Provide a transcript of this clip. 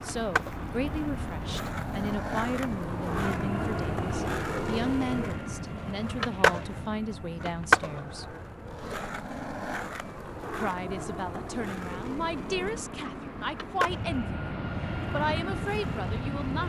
So, greatly refreshed, and in a quieter mood than he had been for days, the young man dressed and entered the hall to find his way downstairs. Cried Isabella, turning round. My dearest Catherine, I quite envy you. But I am afraid, brother, you will not